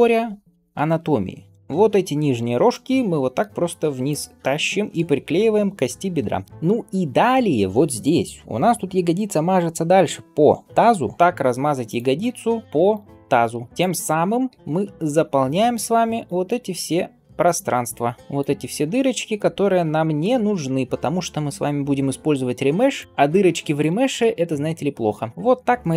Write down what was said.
Теория анатомии. Вот эти нижние рожки мы вот так просто вниз тащим и приклеиваем к кости бедра. Ну и далее вот здесь у нас тут ягодица мажется дальше по тазу. Так размазать ягодицу по тазу. Тем самым мы заполняем с вами вот эти все пространства. Вот эти все дырочки, которые нам не нужны, потому что мы с вами будем использовать ремеш, а дырочки в ремеше это, знаете ли, плохо. Вот так мы